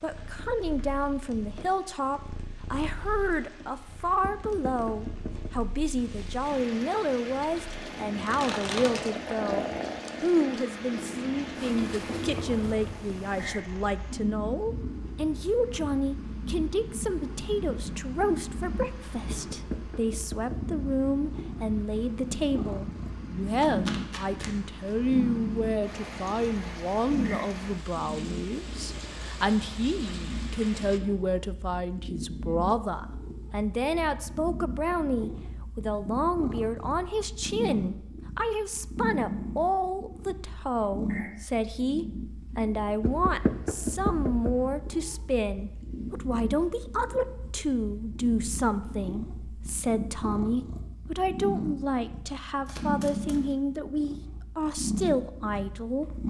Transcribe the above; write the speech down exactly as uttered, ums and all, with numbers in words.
But coming down from the hilltop, I heard afar below how busy the jolly miller was and how the wheel did go. Who has been sweeping the kitchen lately, I should like to know? And you, Johnny, can dig some potatoes to roast for breakfast. They swept the room and laid the table. Well, I can tell you where to find one of the brownies, and he can tell you where to find his brother. And then out spoke a brownie with a long beard on his chin. I have spun up all the tow, said he, and I want some more to spin. But why don't the other two do something, said Tommy. But I don't like to have Father thinking that we are still idle.